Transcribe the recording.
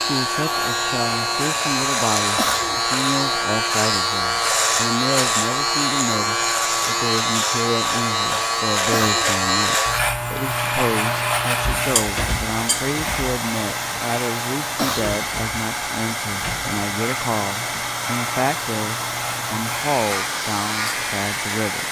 in such a strong, fearsome little body, the females all frighted her, and the males never seemed to notice that there was material in her for a very strong mate. But we supposed I should go, but I'm afraid to admit either Zeus be dead as not to answer when I get a call, and the fact is, I'm hauled down beside the river.